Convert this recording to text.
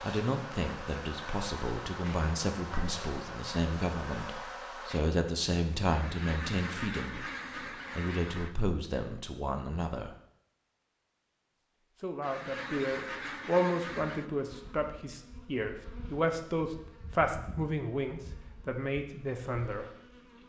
I do not think that it is possible to combine several principles in the same government, so as at the same time to maintain freedom, and really to oppose them to one another. So loud that Peter almost wanted to stop his ears. It was those fast-moving wings that made the thunder.